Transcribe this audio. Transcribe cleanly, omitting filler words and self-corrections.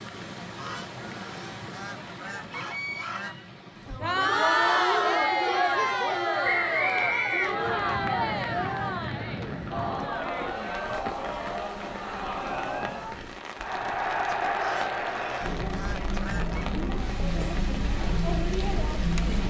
(no speech)